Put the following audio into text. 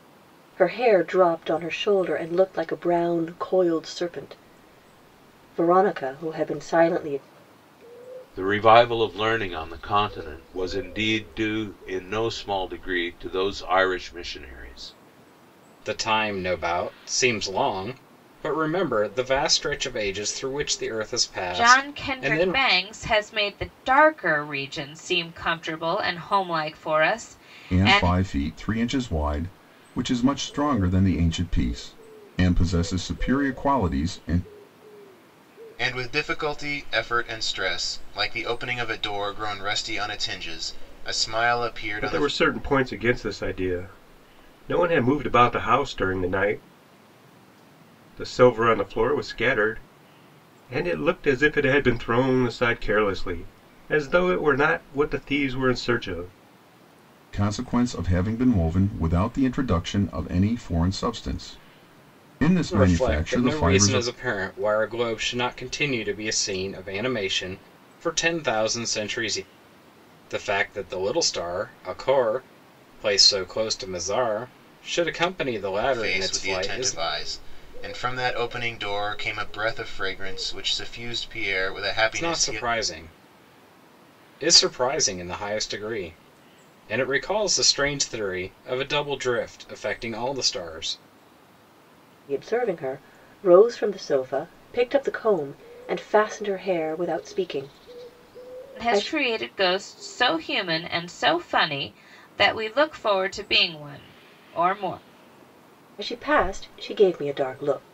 Her hair dropped on her shoulder and looked like a brown coiled serpent. Veronica, who had been silently... The revival of learning on the Continent was indeed due in no small degree to those Irish missionaries. The time, no doubt, seems long, but remember the vast stretch of ages through which the earth has passed. John Kendrick Banks has made the darker regions seem comfortable and homelike for us. And 5 feet 3 inches wide, which is much stronger than the ancient piece, and possesses superior qualities and with difficulty, effort, and stress, like the opening of a door grown rusty on its hinges, a smile appeared on the... There were certain points against this idea. No one had moved about the house during the night. The silver on the floor was scattered, and it looked as if it had been thrown aside carelessly, as though it were not what the thieves were in search of. Consequence of having been woven without the introduction of any foreign substance. In this manufacture, the fibers... No reason is apparent why our globe should not continue to be a scene of animation for 10,000 centuries. The fact that the little star, Alcor, placed so close to Mizar, should accompany the latter in its flight is... And from that opening door came a breath of fragrance which suffused Pierre with a happiness... It's not surprising. It's surprising in the highest degree. And it recalls the strange theory of a double drift affecting all the stars. Observing her, rose from the sofa, picked up the comb, and fastened her hair without speaking. Has created ghosts so human and so funny that we look forward to being one, or more. As she passed, she gave me a dark look.